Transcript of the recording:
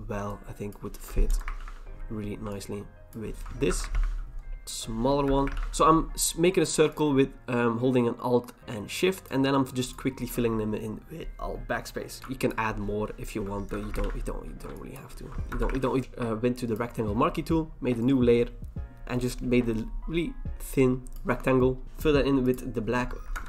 well, I think would fit really nicely with this smaller one. So I'm making a circle with holding an Alt and Shift, and then I'm just quickly filling them in with Alt backspace. You can add more if you want, but you don't really have to. Went to the rectangle marquee tool, made a new layer, and just made a really thin rectangle. Fill that in with the black